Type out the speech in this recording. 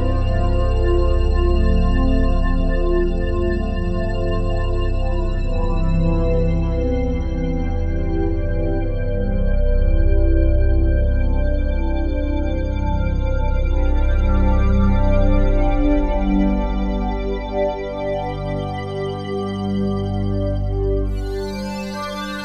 (no speech)